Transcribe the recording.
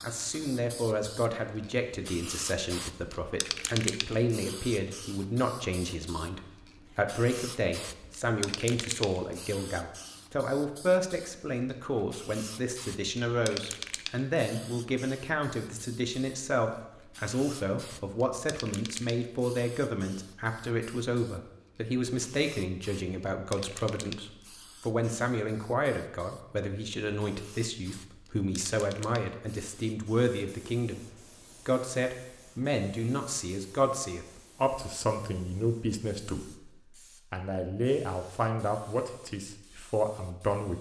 As soon therefore as God had rejected the intercession of the prophet, and it plainly appeared he would not change his mind, at break of day Samuel came to Saul at Gilgal. So I will first explain the cause whence this sedition arose, and then will give an account of the sedition itself, as also of what settlements made for their government after it was over, that he was mistaken in judging about God's providence. For when Samuel inquired of God whether he should anoint this youth, whom he so admired and esteemed worthy of the kingdom, God said, "Men do not see as God seeth." Up to something you no business to, and I lay I'll find out what it is before I'm done with